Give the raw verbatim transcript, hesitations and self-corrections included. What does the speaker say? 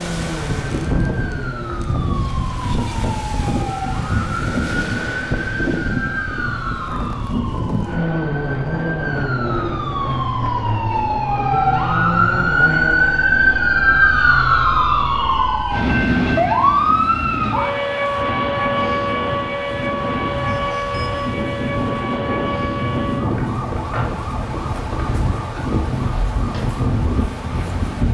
(no speech)